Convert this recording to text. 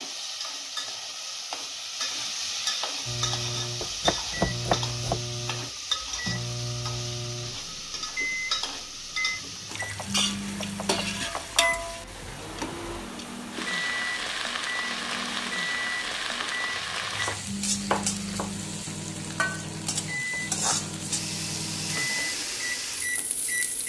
(no speech)